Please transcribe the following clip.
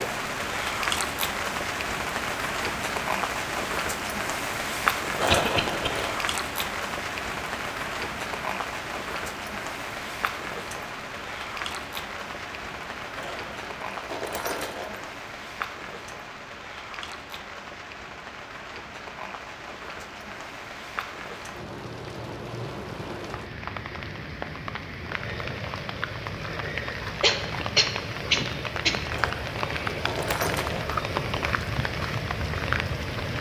(no speech)